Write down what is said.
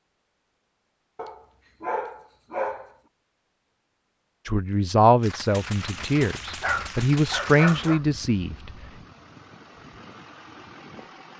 which would resolve itself into tears, but he was strangely deceived.